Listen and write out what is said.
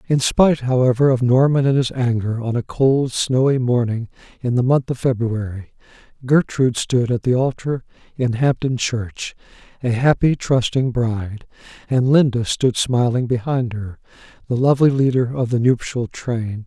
In spite, however, of Norman and his anger, on a cold, snowy morning in the month of February, Gertrude stood at the altar in Hampton Church, a happy, trusting bride, and Linda stood smiling behind her, the lovely leader of the nuptial train.